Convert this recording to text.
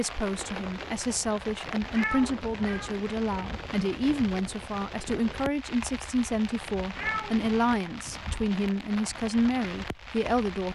exposed to him as his selfish and unprincipled nature would allow, and he even went so far as to encourage in 1674 an alliance between him and his cousin Mary, the elder daughter